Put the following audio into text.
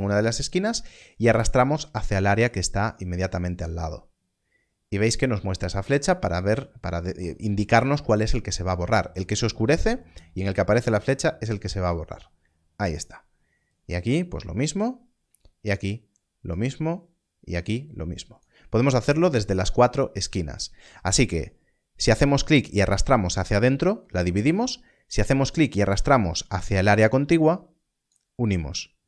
una de las esquinas y arrastramos hacia el área que está inmediatamente al lado. Y veis que nos muestra esa flecha para indicarnos cuál es el que se va a borrar. El que se oscurece y en el que aparece la flecha es el que se va a borrar. Ahí está. Y aquí pues lo mismo, y aquí lo mismo, y aquí lo mismo. Podemos hacerlo desde las 4 esquinas. Así que si hacemos clic y arrastramos hacia adentro, la dividimos. Si hacemos clic y arrastramos hacia el área contigua, unimos.